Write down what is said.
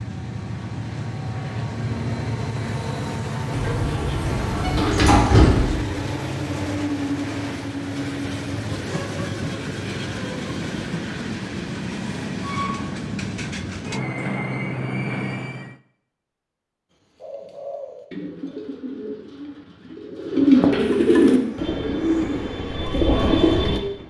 (no speech)